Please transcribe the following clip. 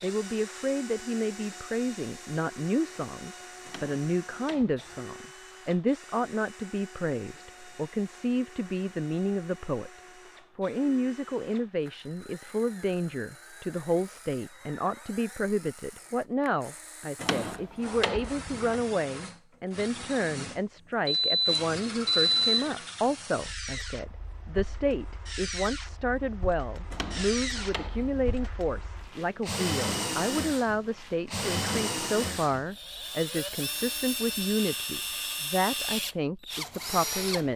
They will be afraid that he may be praising not new songs, but a new kind of song, and this ought not to be praised, or conceived to be the meaning of the poet. For any musical innovation is full of danger to the whole state, and ought to be prohibited. What now, I said, if he were able to run away, and then turn and strike at the one who first came up? Also, I said, the state, if once started well, moves with accumulating force, like a wheel. I would allow the state to increase so far as is consistent with unity. That, I think, is the proper limit.